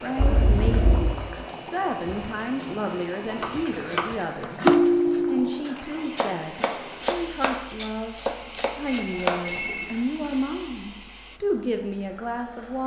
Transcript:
Frank Maiden, 7 times lovelier than either of the others. And she too said, "Sweetheart's love, I'm yours and you are mine. Do give me a glass of wine."